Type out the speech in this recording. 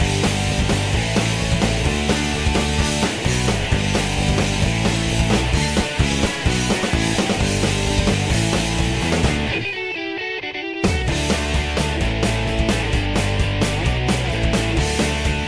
(no speech)